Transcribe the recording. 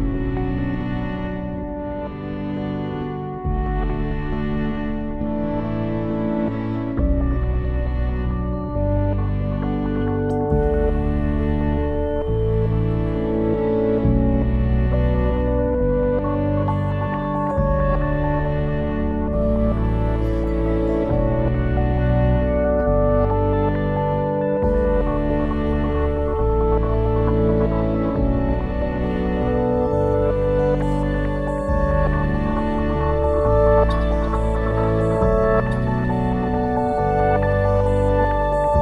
(no speech)